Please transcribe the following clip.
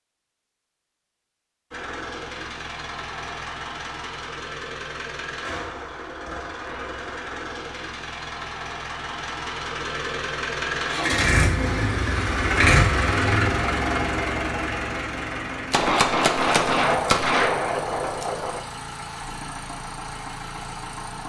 (no speech)